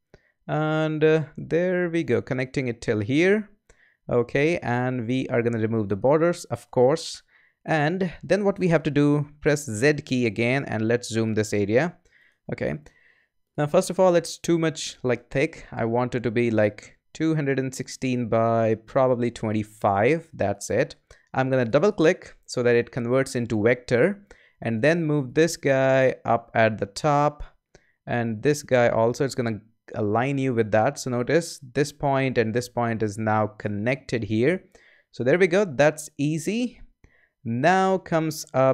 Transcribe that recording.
And there we go, connecting it till here. Okay, and we are going to remove the borders, of course. And then what we have to do, press Z key again, and let's zoom this area. Okay, now first of all, it's too much like thick. I want it to be like 216 by probably 25. That's it. I'm going to double click so that it converts into vector, and then move this guy up at the top, and this guy also. It's going to align you with that. So notice this point and this point is now connected here. So there we go. That's easy. Now comes up